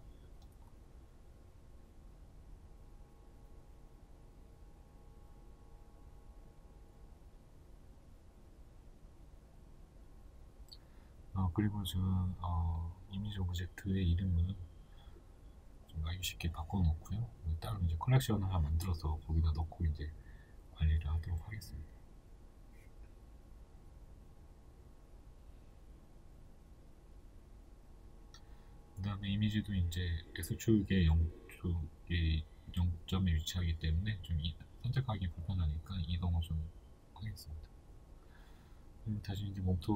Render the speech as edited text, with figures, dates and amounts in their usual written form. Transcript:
그리고 저는 이미지 오브젝트의 이름을 좀 알기 쉽게 바꿔놓고요. 따로 이제 컬렉션을 하나 만들어서 거기다 넣고 이제 관리를 하도록 하겠습니다. 그 다음에 이미지도 이제 X축의 0점에 위치하기 때문에 좀 선택하기 불편하니까 이동을 좀 하겠습니다. 다시 이제 몸통